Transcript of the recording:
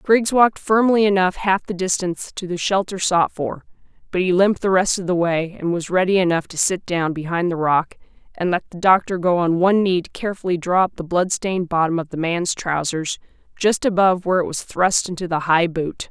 Griggs walked firmly enough half the distance to the shelter sought for, but he limped the rest of the way and was ready enough to sit down behind the rock and let the doctor go on one knee to carefully draw up the blood-stained bottom of the man's trousers just above where it was thrust into the high boot.